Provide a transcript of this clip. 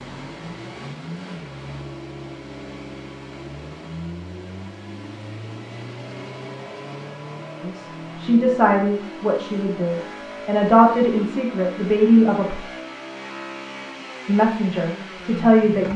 She decided what she would do, and adopted in secret the baby of a messenger to tell you that